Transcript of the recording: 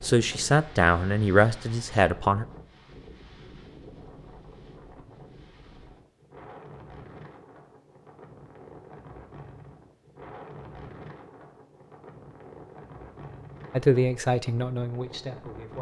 So she sat down, and he rested his head upon her. To the exciting not knowing which step will give way.